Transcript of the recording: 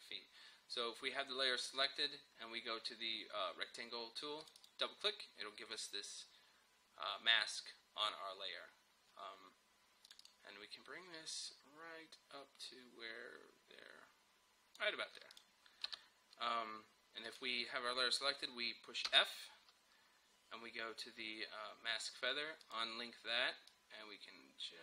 feet. So if we have the layer selected and we go to the rectangle tool, double click, it'll give us this mask on our layer. And we can bring this right up to where there, right about there. And if we have our layer selected, we push F and we go to the mask feather, unlink that, and we can